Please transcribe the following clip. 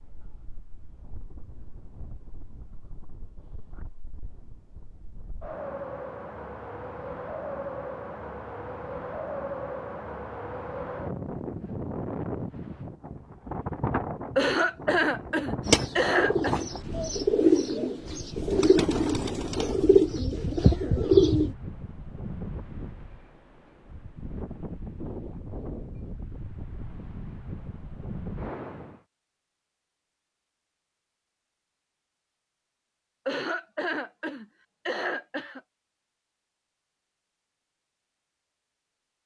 (no speech)